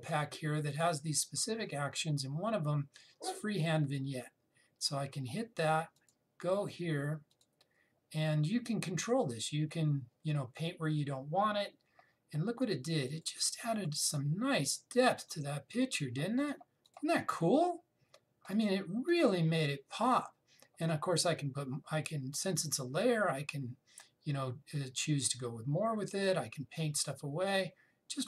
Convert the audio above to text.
pack here that has these specific actions, and one of them is freehand vignette. So I can hit that, go here, and you can control this. You can, paint where you don't want it. And look what it did. It just added some nice depth to that picture, didn't it? Isn't that cool? I mean, it really made it pop. And of course, since it's a layer, I can, choose to go with more with it. I can paint stuff away. Just